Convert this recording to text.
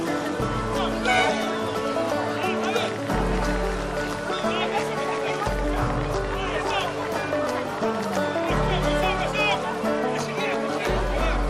(no speech)